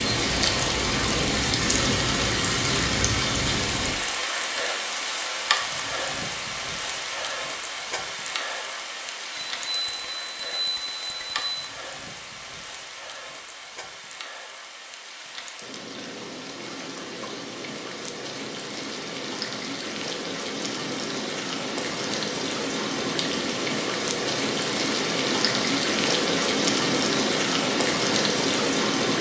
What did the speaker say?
(no speech)